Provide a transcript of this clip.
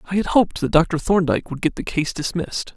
I had hoped that Dr. Thorndyke would get the case dismissed.